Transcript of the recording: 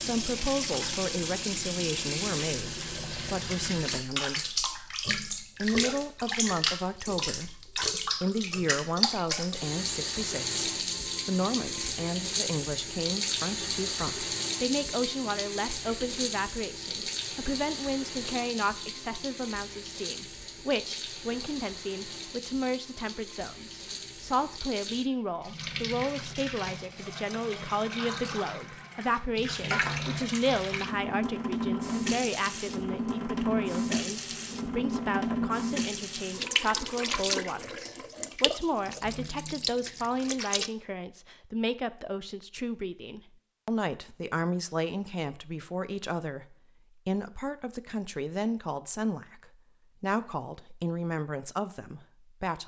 Some proposals for a reconciliation were made, but were soon abandoned. In the middle of the month of October, in the year 1066, the Normans and the English came front to front. They make ocean water less open to evaporation and prevent winds from carrying off excessive amounts of steam, which, when condensing, would submerge the temperate zones. Salts play a leading role, the role of stabilizer for the general ecology of the globe. Evaporation, which is nil in the high Arctic regions and very active in the equatorial zone, brings about a constant interchange of tropical and polar waters. What's more, I've detected those falling and rising currents that make up the ocean's true breathing. All night the armies lay encamped before each other in a part of the country then called Senlac, now called, in remembrance of them, Battle.